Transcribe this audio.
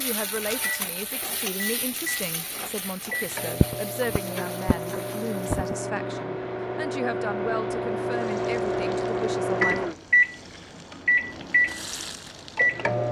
you have related to me is exceedingly interesting, said Monte Cristo, observing the young man with gloomy satisfaction. And you have done well to confirm in everything to the wishes of my